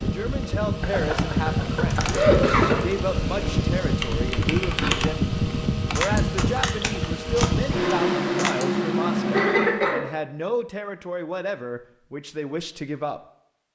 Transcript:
Germans held Paris and half of France, gave up much territory in lieu of the agenda, whereas the Japanese were still many thousand miles from Moscow, and had no territory whatever which they wished to give up.